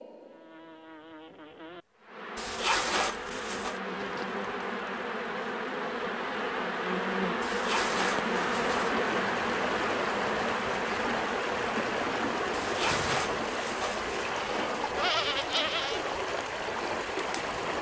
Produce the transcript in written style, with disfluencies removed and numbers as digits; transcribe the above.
(no speech)